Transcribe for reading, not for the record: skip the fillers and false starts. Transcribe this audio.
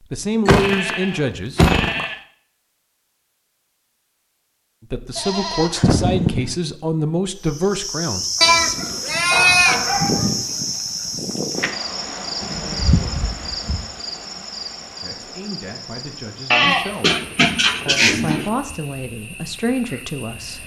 The same lawyers and judges that the civil courts decide cases on the most diverse grounds. That's aimed at by the judges themselves. It's like Boston Lady, a stranger to us.